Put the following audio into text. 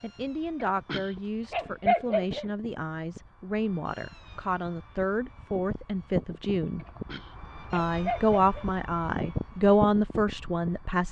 An Indian doctor used for inflammation of the eyes rainwater caught on the 3rd, 4th, and 5th of June. Eye, go off my eye, go on the first one that passes